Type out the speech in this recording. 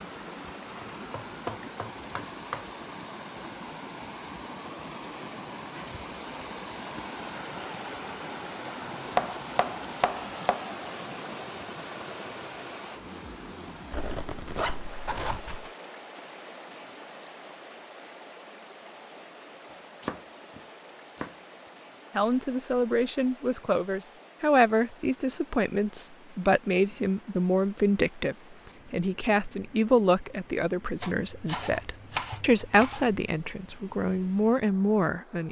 Helen to the celebration was Clover's. However, these disappointments but made him the more vindictive, and he cast an evil look at the other prisoners and said, "The creatures outside the entrance were growing more and more uneasy.